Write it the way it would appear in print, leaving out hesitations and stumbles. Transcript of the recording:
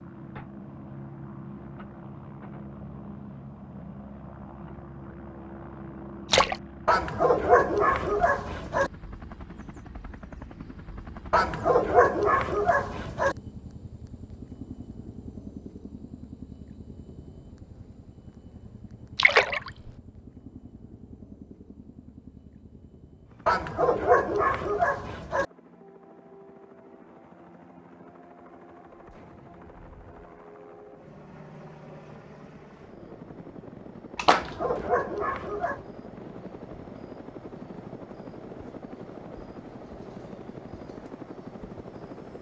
(no speech)